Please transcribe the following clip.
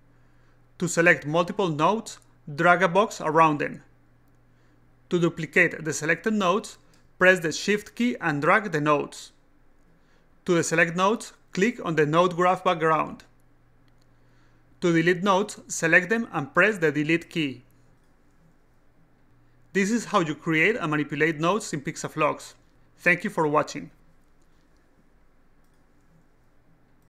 To select multiple nodes, drag a box around them. To duplicate the selected nodes, press the Shift key and drag the nodes. To deselect nodes, click on the node graph background. To delete nodes, select them and press the Delete key. This is how you create and manipulate nodes in Pixaflux. Thank you for watching.